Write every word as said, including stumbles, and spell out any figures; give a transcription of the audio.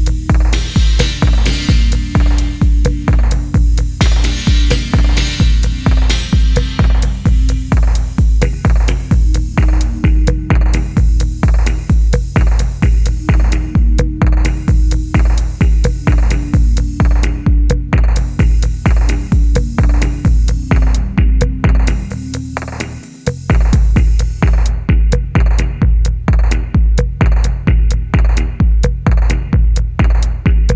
(no speech)